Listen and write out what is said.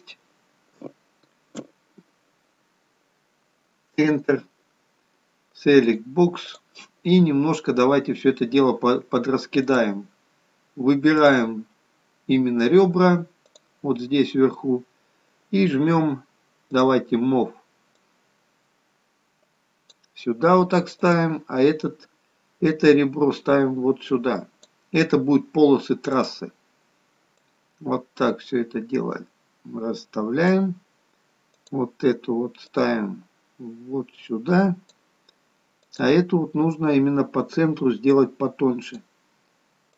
Enter. Select Box. И немножко давайте все это дело подраскидаем. Выбираем именно ребра. Вот здесь вверху. И жмем. Давайте Move. Сюда вот так ставим. А это ребро ставим вот сюда. Это будет полосы трассы. Вот так все это дело расставляем. Вот эту вот ставим вот сюда. А эту вот нужно именно по центру сделать потоньше.